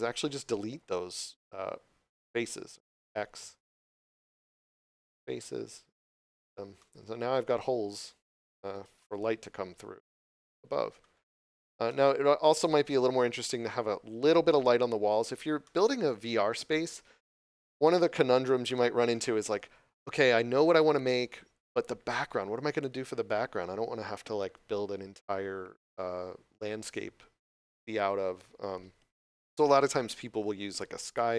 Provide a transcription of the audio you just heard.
is actually just delete those faces. X faces. And so now I've got holes for light to come through above. Now, it also might be a little more interesting to have a little bit of light on the walls. If you're building a VR space, one of the conundrums you might run into is like, okay, I know what I want to make, but the background, what am I going to do for the background? I don't want to have to like build an entire landscape to be out of. So a lot of times people will use like a sky